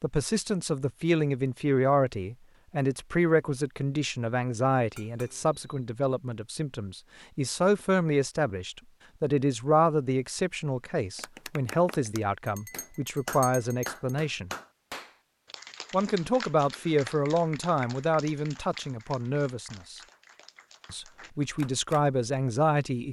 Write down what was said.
the persistence of the feeling of inferiority and its prerequisite condition of anxiety and its subsequent development of symptoms is so firmly established that it is rather the exceptional case when health is the outcome which requires an explanation. One can talk about fear for a long time without even touching upon nervousness, which we describe as anxiety